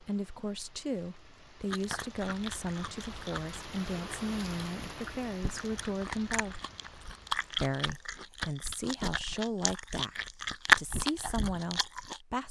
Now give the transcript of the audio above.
And of course, too, they used to go in the summer to the forest and dance in the moonlight with the fairies who adored them both. Fairy, and see how she'll like that, to see someone else